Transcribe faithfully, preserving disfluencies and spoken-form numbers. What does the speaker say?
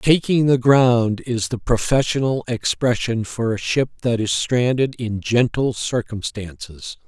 Taking the ground is the professional expression for a ship that is stranded in gentle circumstances.